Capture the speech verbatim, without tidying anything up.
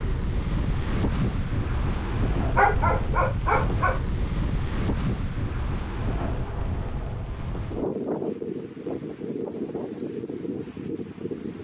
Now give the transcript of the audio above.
(no speech)